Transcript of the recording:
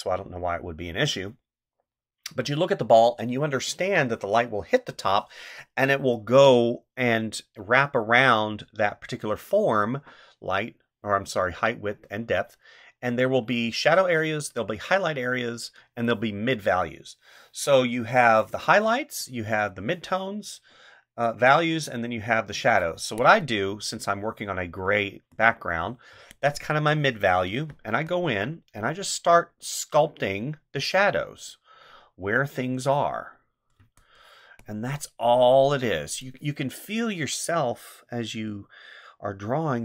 so I don't know why it would be an issue. But you look at the ball and you understand that the light will hit the top and it will go and wrap around that particular form, height, width, and depth. And there will be shadow areas, there'll be highlight areas, and there'll be mid values. So you have the highlights, you have the midtones, values, and then you have the shadows. So what I do, since I'm working on a gray background, that's kind of my mid value. And I go in and I just start sculpting the shadows where things are. And that's all it is. You can feel yourself as you are drawing